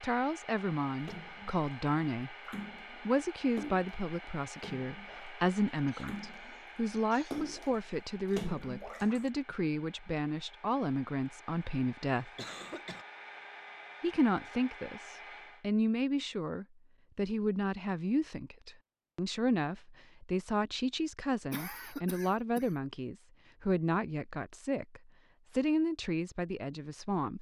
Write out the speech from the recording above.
Charles Evrémonde, called Darnay, was accused by the public prosecutor as an emigrant, whose life was forfeit to the Republic under the decree which banished all emigrants on pain of death. He cannot think this, and you may be sure that he would not have you think it. And sure enough, they saw Chi-Chi's cousin and a lot of other monkeys, who had not yet got sick, sitting in the trees by the edge of a swamp,